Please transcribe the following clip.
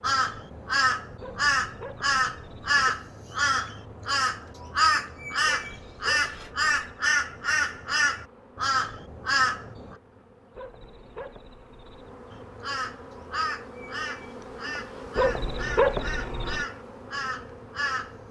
(no speech)